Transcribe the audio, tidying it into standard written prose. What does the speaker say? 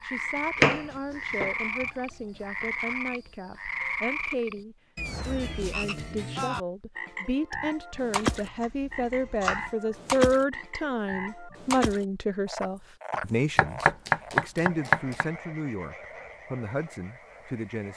She sat in an armchair in her dressing jacket and nightcap, and Katy, sleepy and disheveled, beat and turned the heavy feather bed for the third time, muttering to herself. Nations extended through central New York, from the Hudson to the Genesee.